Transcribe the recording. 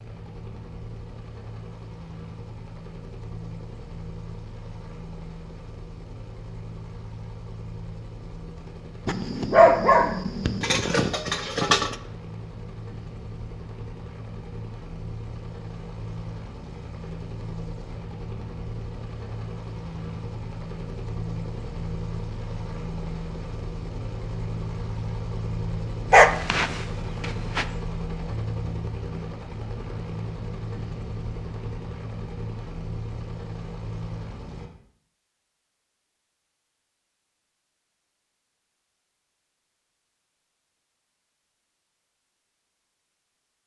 (no speech)